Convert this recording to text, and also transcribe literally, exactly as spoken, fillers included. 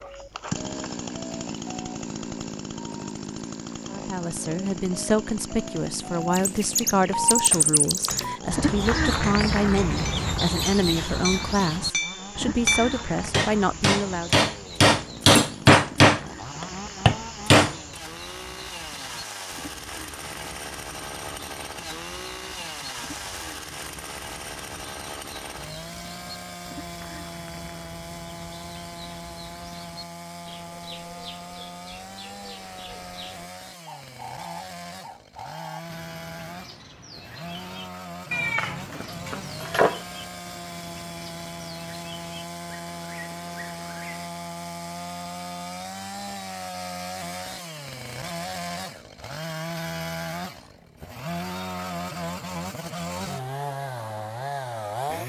Palliser had been so conspicuous for a wild disregard of social rules as to be looked upon by many as an enemy of her own class, should be so depressed by not being allowed to.